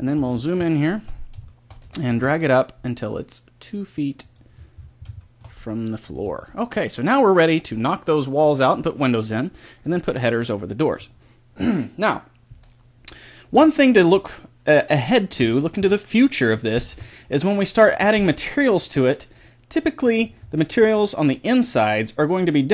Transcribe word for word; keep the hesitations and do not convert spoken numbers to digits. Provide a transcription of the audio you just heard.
And then we'll zoom in here and drag it up until it's two feet from the floor. Okay, so now we're ready to knock those walls out and put windows in, and then put headers over the doors. Now, one thing to look uh, ahead to, look into the future of this, is when we start adding materials to it, typically the materials on the insides are going to be different.